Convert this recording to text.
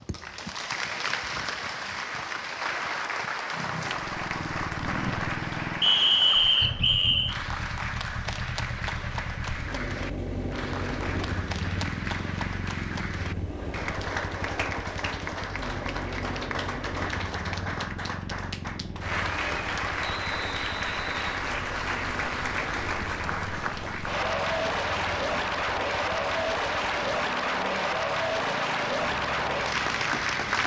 (no speech)